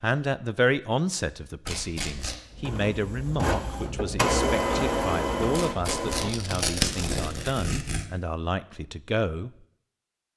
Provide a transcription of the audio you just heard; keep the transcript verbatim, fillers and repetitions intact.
and at the very onset of the proceedings he made a remark which was expected by all of us that knew how these things are done and are likely to go.